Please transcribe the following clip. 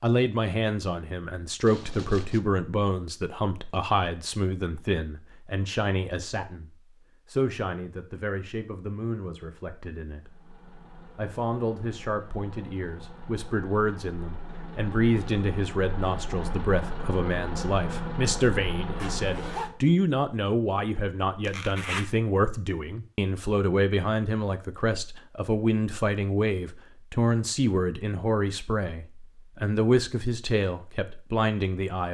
I laid my hands on him and stroked the protuberant bones that humped a hide smooth and thin, and shiny as satin, so shiny that the very shape of the moon was reflected in it. I fondled his sharp-pointed ears, whispered words in them, and breathed into his red nostrils the breath of a man's life. "Mr. Vane," he said, "do you not know why you have not yet done anything worth doing?" Vane flowed away behind him like the crest of a wind-fighting wave, torn seaward in hoary spray, and the whisk of his tail kept blinding the eye